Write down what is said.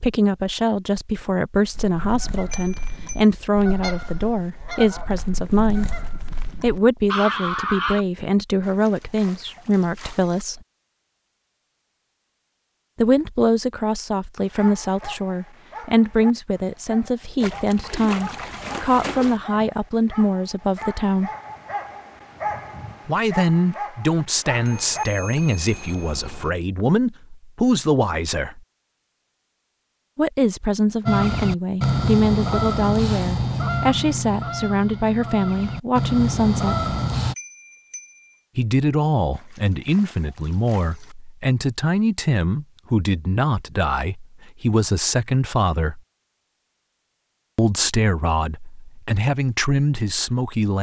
Picking up a shell just before it bursts in a hospital tent and throwing it out of the door is presence of mind. It would be lovely to be brave and do heroic things, remarked Phyllis. The wind blows across softly from the south shore and brings with it scents of heath and thyme, caught from the high upland moors above the town. Why then, don't stand staring as if you was afraid, woman. Who's the wiser? What is presence of mind, anyway? Demanded little Dolly Ware, as she sat, surrounded by her family, watching the sunset. He did it all, and infinitely more, and to Tiny Tim, who did not die, he was a second father. Old stair rod, and having trimmed his smoky lamp,